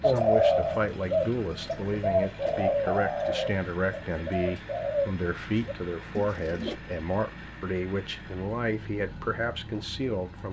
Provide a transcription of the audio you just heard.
Some wish to fight like duelists, believing it to be correct to stand erect and be, from their feet to their foreheads, a mark for a which in life he had perhaps concealed from